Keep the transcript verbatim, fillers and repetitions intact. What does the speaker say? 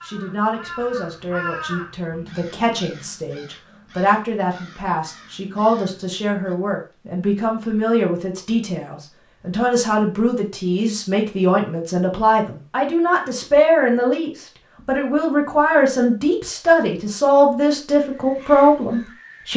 She did not expose us during what she termed the catching stage, but after that had passed, she called us to share her work and become familiar with its details, and taught us how to brew the teas, make the ointments, and apply them. I do not despair in the least, but it will require some deep study to solve this difficult problem.